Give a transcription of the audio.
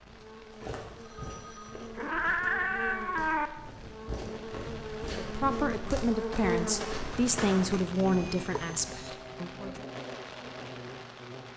Proper equipment of parents, these things would have worn a different aspect.